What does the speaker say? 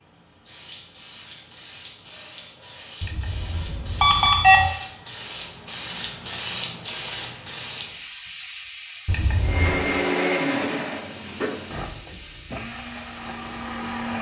(no speech)